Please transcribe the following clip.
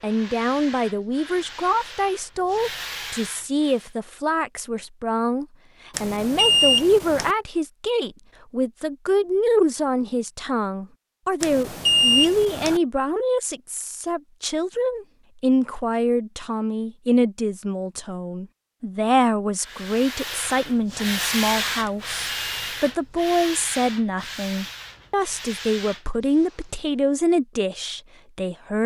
and down by the weaver's croft I stole, to see if the flax were sprung. And I met the weaver at his gate, with the good news on his tongue. "Are there really any brownies except children?" inquired Tommy in a dismal tone. There was great excitement in the small house, but the boys said nothing. Just as they were putting the potatoes in a dish, they heard